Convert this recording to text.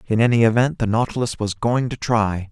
In any event, the Nautilus was going to try.